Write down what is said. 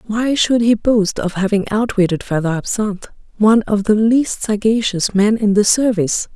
Why should he boast of having outwitted Father Absinthe, one of the least sagacious men in the service?